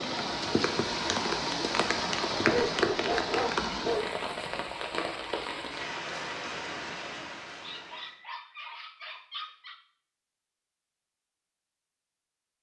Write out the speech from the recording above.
(no speech)